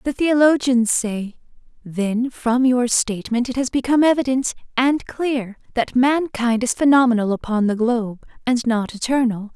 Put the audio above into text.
The theologians say, "Then, from your statement it has become evident and clear that mankind is phenomenal upon the globe, and not eternal,